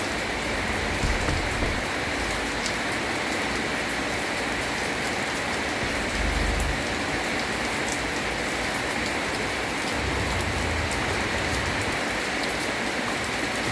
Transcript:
(no speech)